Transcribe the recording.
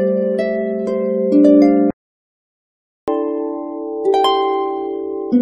(no speech)